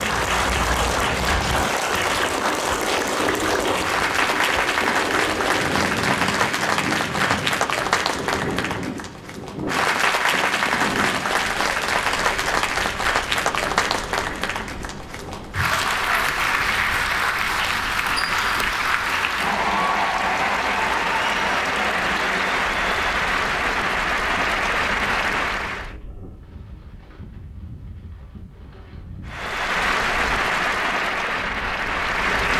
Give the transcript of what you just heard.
(no speech)